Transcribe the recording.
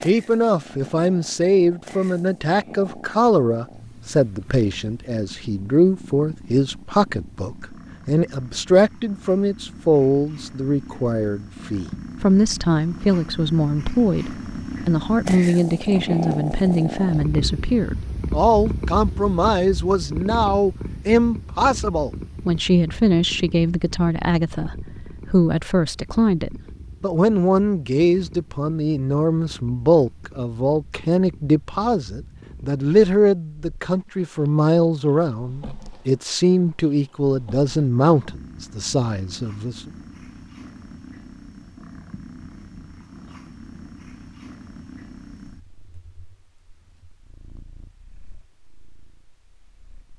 "Cheap enough if I'm saved from an attack of cholera," said the patient as he drew forth his pocketbook and abstracted from its folds the required fee. From this time, Felix was more employed, and the heart-moving indications of impending famine disappeared. All compromise was now impossible. When she had finished, she gave the guitar to Agatha, who at first declined it. But when one gazed upon the enormous bulk of volcanic deposit that littered the country for miles around, it seemed to equal a dozen mountains the size of this.